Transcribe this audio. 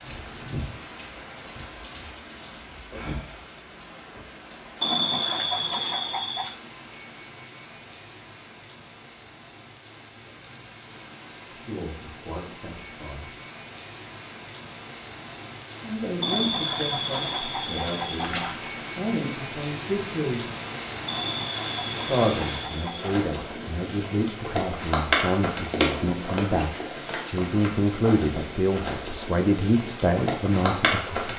Children concluded that Bill had persuaded him to stay the night at the cottage.